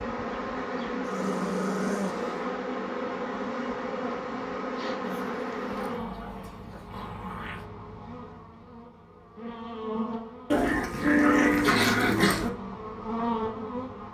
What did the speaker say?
(no speech)